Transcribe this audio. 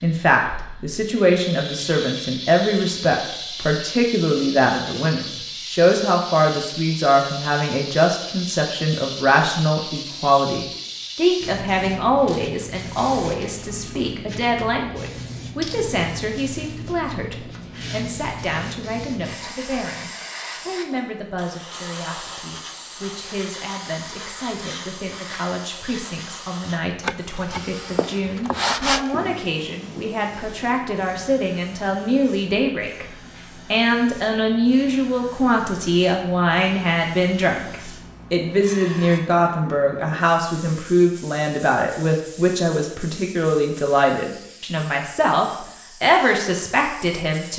In fact, the situation of the servants in every respect, particularly that of the women, shows how far the Swedes are from having a just conception of rational equality. Think of having always and always to speak a dead language. With this answer he seemed flattered, and sat down to write a note to the Baron. I remember the buzz of curiosity which his advent excited within the college precincts on the night of the 25th of June. On one occasion we had protracted our sitting until nearly daybreak, and an unusual quantity of wine had been drunk. It visited near Gothenburg a house with improved land about it, with which I was particularly delighted. Of myself, ever suspected him to